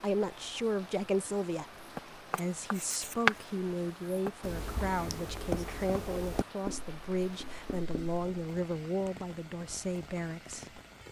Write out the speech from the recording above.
I am not sure of Jack and Sylvia." As he spoke, he made way for a crowd which came trampling across the bridge and along the river wall by the D'Orsay barracks.